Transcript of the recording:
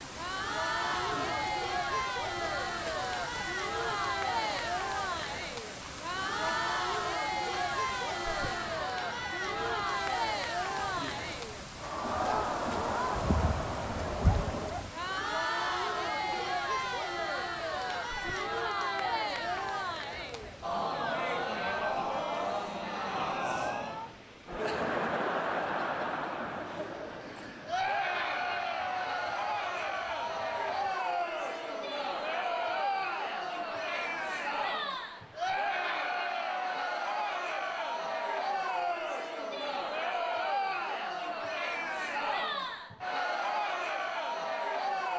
(no speech)